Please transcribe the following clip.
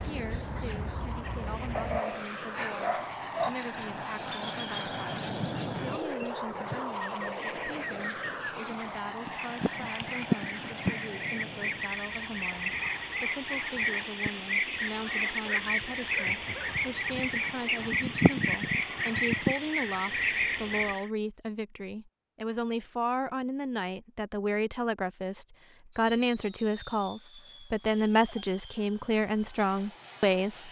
Here, too, can be seen all the modern implements of war, whenever be it actual or by spies. The only allusion to Germany in the painting is in the battle-scarred flags and guns which were used in the first Battle of the Marne. The central figure is a woman, mounted upon a high pedestal, which stands in front of a huge temple, and she is holding aloft the laurel wreath of victory. It was only far on in the night that the weary telegraphist got an answer to his calls, but then the messages came clear and strong. Ways